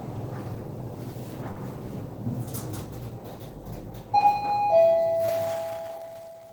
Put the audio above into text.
(no speech)